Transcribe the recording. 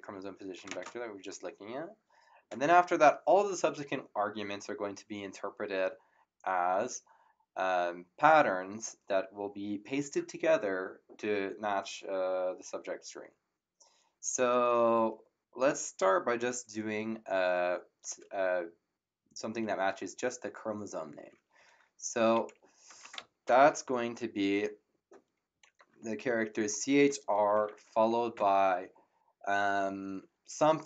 chromosome position vector that we were just looking at. And then after that, all of the subsequent arguments are going to be interpreted as patterns that will be pasted together to match the subject string. So let's start by just doing something that matches just the chromosome name. So that's going to be the character CHR followed by something